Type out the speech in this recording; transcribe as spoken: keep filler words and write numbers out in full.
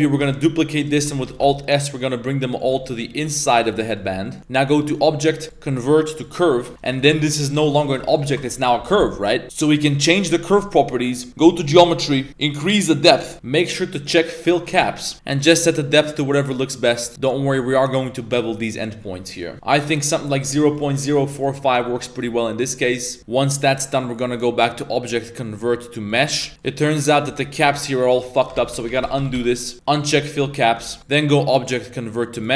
We're going to duplicate this, and with Alt S, we're going to bring them all to the inside of the headband. Now go to Object, Convert to Curve, and then this is no longer an object, it's now a curve, right? So we can change the curve properties, go to Geometry, increase the depth, make sure to check Fill Caps, and just set the depth to whatever looks best. Don't worry, we are going to bevel these endpoints here. I think something like zero point zero four five works pretty well in this case. Once that's done, we're going to go back to Object, Convert to Mesh. It turns out that the caps here are all fucked up, so we got to undo this. Uncheck Fill Caps, then go Object, Convert to Mesh.